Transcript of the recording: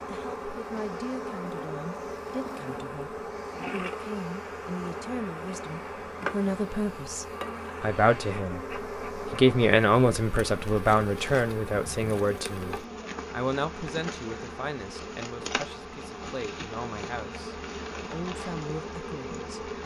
The help that my dear counted on did come to her, and it came, in the eternal wisdom, for another purpose. I bowed to him. He gave me an almost imperceptible bow in return without saying a word to me. I will now present you with the finest and most precious piece of plate in all my house. Old family of echoes.